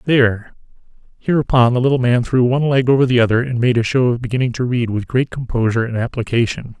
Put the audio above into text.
There. Hereupon the little man threw one leg over the other and made a show of beginning to read with great composure and application.